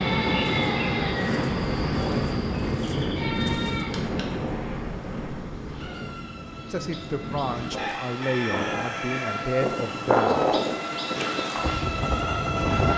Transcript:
It's as if the branch I lay on had been a bed of down.